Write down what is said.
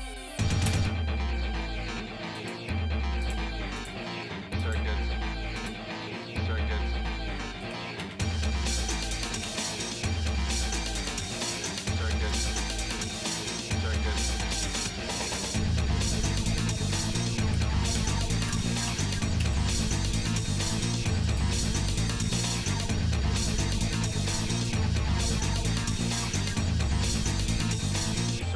(no speech)